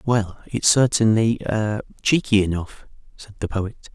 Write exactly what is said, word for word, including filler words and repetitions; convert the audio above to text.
"Well, it's certainly uh, cheeky enough," said the poet.